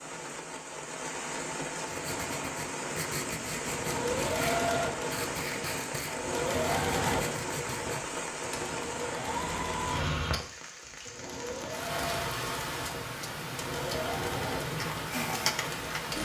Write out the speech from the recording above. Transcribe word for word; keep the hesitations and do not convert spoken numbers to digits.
(no speech)